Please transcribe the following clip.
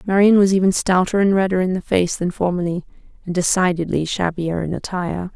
Marion was even stouter and redder in the face than formerly, and decidedly shabbier in attire.